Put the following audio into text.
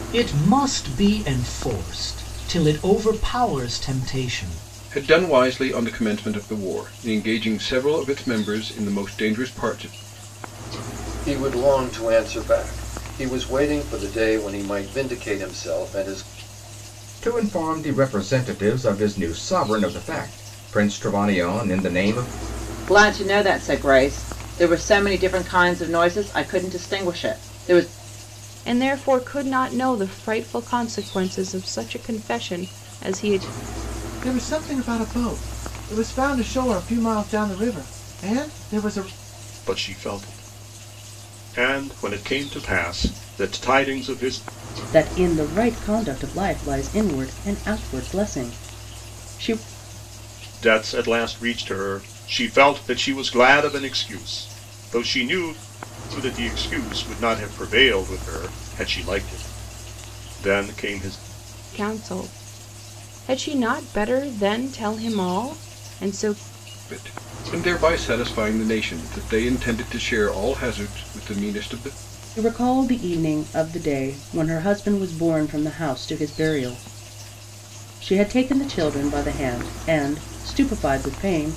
It must be enforced till it overpowers temptation. Had done wisely on the commencement of the war, in engaging several of its members in the most dangerous parts of it. He would long to answer back. He was waiting for the day when he might vindicate himself and his... To inform the representatives of his new sovereign of the fact, Prince Trebonion, in the name of... Glad to know that, said Grace. There were so many different kinds of noises, I couldn't distinguish it. There was... And therefore could not know the frightful consequences of such a confession as he had... There was something about a boat. It was found ashore a few miles down the river, and there was a... But she felt it. And when it came to pass that tidings of his... That in the right conduct of life lies inward and outward blessing. She... Debts at last reached her. She felt that she was glad of an excuse, though she knew that the excuse would not have prevailed with her had she liked it. Then came his counsel. Had she not better then tell him all, and so... And thereby satisfying the nation that they intended to share all hazards with the meanest of them. She recalled the evening of the day when her husband was borne from the house to his burial. She had taken the children by the hand, and, stupefied with pain,